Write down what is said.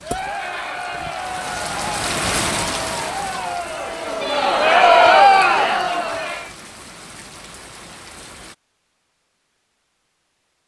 (no speech)